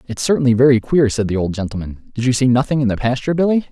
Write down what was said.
"It's certainly very queer," said the old gentleman. "Did you see nothing in the pasture, Billy?"